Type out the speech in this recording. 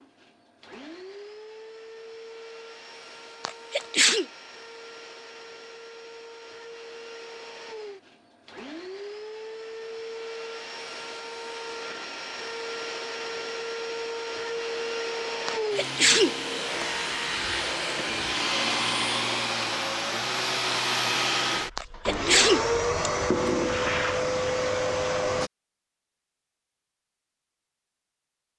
(no speech)